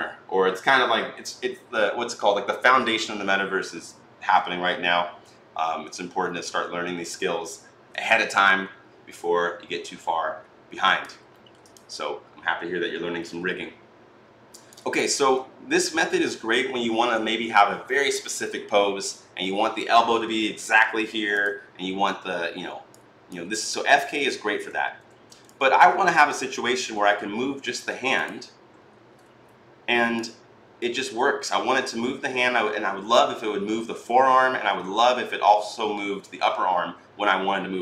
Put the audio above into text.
or it's kind of like it's the what's it called, like the foundation of the metaverse is happening right now. It's important to start learning these skills ahead of time before you get too far behind. So I'm happy to hear that you're learning some rigging. Okay, so this method is great when you want to maybe have a very specific pose and you want the elbow to be exactly here, and you want the this. So FK is great for that. But I want to have a situation where I can move just the hand and it just works. I want it to move the hand, and I would love if it would move the forearm, and I would love if it also moved the upper arm when I wanted to move